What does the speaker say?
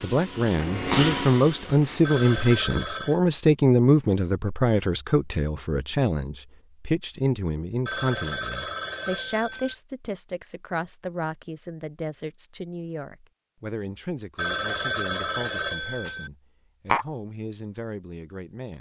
The black ram, either from most uncivil impatience or mistaking the movement of the proprietor's coat-tail for a challenge, pitched into him incontinently. They shout their statistics across the Rockies and the deserts to New York. Whether intrinsically or simply in default of comparison, at home he is invariably a great man.